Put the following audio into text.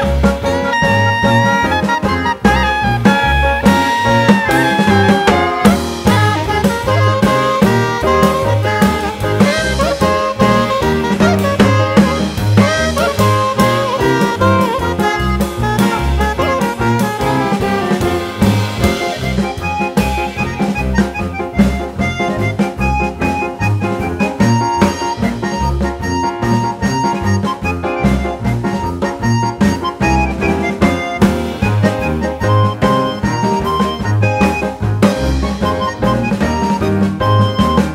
(no speech)